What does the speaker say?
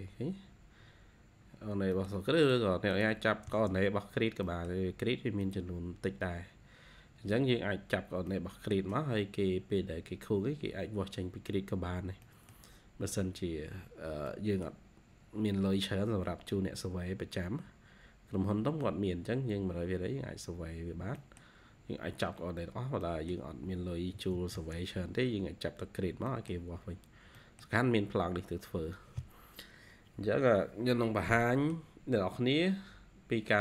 ở này bảo số cái rồi nếu ai chập có này bật credit các bạn thì credit thì mình chỉ luôn tịch đài giống như ai chập ở này bật credit mất hay cái về để cái khu cái ai vào tranh credit các bạn này mà sân chỉ dương ở miền lơi chơi rồi đạp chu nè số vậy bị chém làm hôn đóng gọn miền chắc nhưng mà về đấy ai số vậy về bát nhưng ai chập ở đây đó là dương ở miền lơi chu số vậy chơi thế nhưng ai chập credit mất cái vào mình khán miền phẳng đi từ phở giờ là nhân lòng bà hán để đọc ní